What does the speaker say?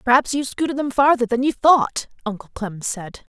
Perhaps you scooted them farther than you thought, Uncle Clem said.